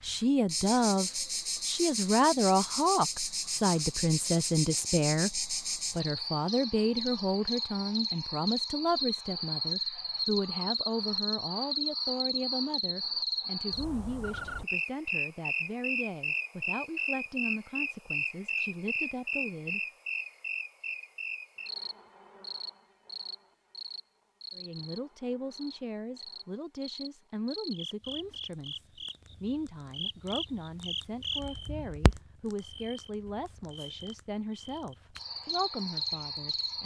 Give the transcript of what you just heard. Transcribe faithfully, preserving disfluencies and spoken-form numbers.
"She a dove? She is rather a hawk," sighed the princess in despair. But her father bade her hold her tongue and promise to love her stepmother, who would have over her all the authority of a mother, and to whom he wished to present her that very day. Without reflecting on the consequences, she lifted up the lid, carrying little tables and chairs, little dishes, and little musical instruments. Meantime, Grognon had sent for a fairy who was scarcely less malicious than herself to welcome her father